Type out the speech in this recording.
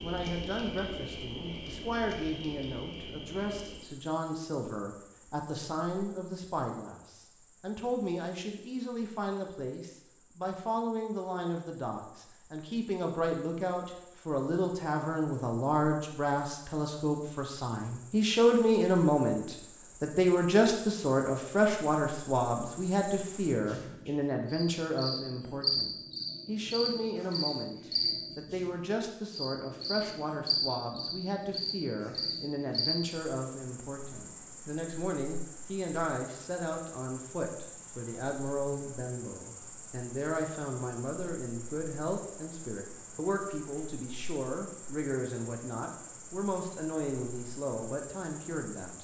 When I had done breakfasting, the squire gave me a note addressed to John Silver at the sign of the Spyglass, and told me I should easily find the place by following the line of the docks, and keeping a bright lookout for a little tavern with a large brass telescope for sign. He showed me in a moment that they were just the sort of freshwater swabs we had to fear in an adventure of importance. The next morning, he and I set out on foot for the Admiral Benbow, and there I found my mother in good health and spirits. The work people, to be sure, riggers and what not, were most annoyingly slow, but time cured that.